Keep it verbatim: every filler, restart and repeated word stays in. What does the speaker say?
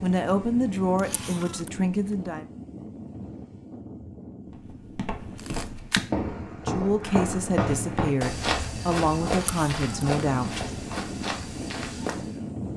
When I opened the drawer in which the trinkets and diamonds, jewel cases had disappeared, along with their contents, no doubt.